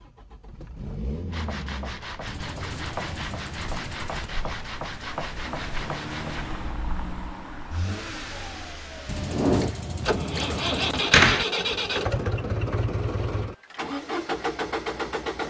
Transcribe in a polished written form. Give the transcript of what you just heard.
(no speech)